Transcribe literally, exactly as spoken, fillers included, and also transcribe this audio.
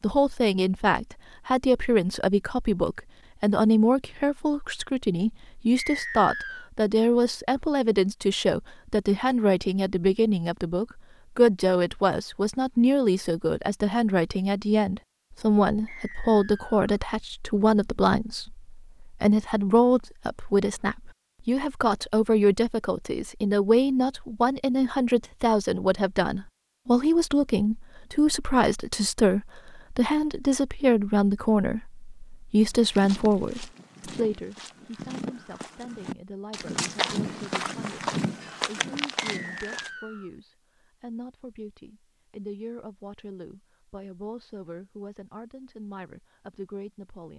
The whole thing, in fact, had the appearance of a copybook, and on a more careful scrutiny, Eustace thought that there was ample evidence to show that the handwriting at the beginning of the book, good though it was, was not nearly so good as the handwriting at the end. Someone had pulled the cord attached to one of the blinds, and it had rolled up with a snap. You have got over your difficulties in a way not one in a hundred thousand would have done. While he was looking, too surprised to stir, the hand disappeared round the corner. Eustace ran forward. Later, he found himself standing in the library that belonged to the Congress, a huge room built for use, and not for beauty, in the year of Waterloo, by a Bolsover who was an ardent admirer of the great Napoleon.